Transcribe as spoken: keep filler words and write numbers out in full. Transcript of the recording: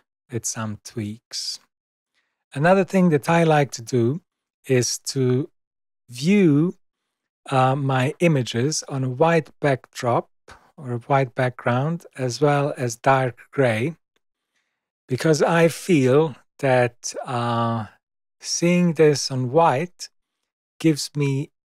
with some tweaks. Another thing that I like to do is to view uh, my images on a white backdrop or a white background as well as dark gray, because I feel that uh, seeing this on white gives me